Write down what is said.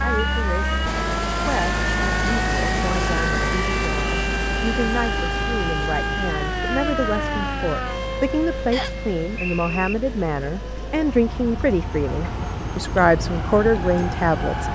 It press easel going down an uneven wall, using knife or spoon in the right hand, but nevertheless from fork, licking the plates clean in the Mohammedan manner, and drinking pretty freely. Describes some quarter-grain tablets